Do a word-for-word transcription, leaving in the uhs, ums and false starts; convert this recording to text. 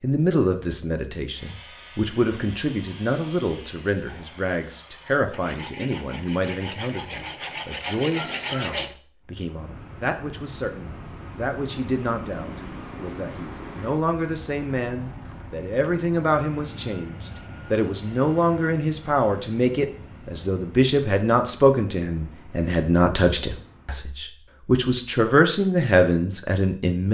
In the middle of this meditation, which would have contributed not a little to render his rags terrifying to anyone who might have encountered him, a joyous sound became audible. That which was certain, that which he did not doubt, was that he was no longer the same man, that everything about him was changed, that it was no longer in his power to make it as though the bishop had not spoken to him and had not touched him. Passage, which was traversing the heavens at an immense